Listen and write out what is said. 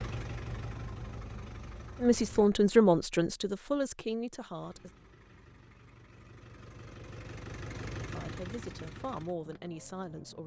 Mrs. Thornton's remonstrance to the Fullers keenly to heart as her visitor far more than any silence or